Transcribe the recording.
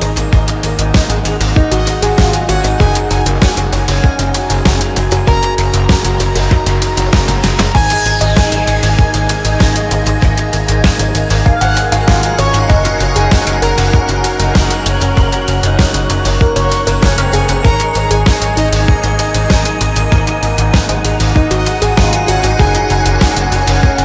(no speech)